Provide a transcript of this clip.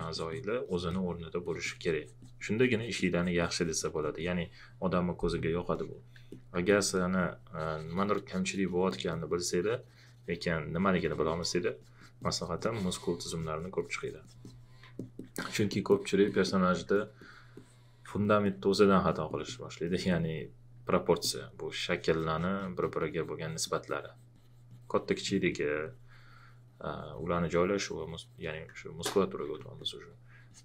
a'zolar o'zini o'rnida bo'lishi kerak. Shundagina ishinglarni yaxshi desa bo'ladi. Ya'ni odamning ko'ziga yoqadi bu. Agar sizlarni nimadir kamchilik bo'layotganini bilsanglar, lekin nimaligini bila olmasanglar, maslahatim muskul tizimlarini ko'p chiqadi. Chunki ko'pchilik personajda fundamentni o'zidan xato qilishni boshlaydi. Ya'ni proporsiya, bu shakllarni bir-biriga bo'lgan nisbatlari. Katta kichikligi, ularni joylashuvi, ya'ni shu muskulaturaga o'tamiz уже.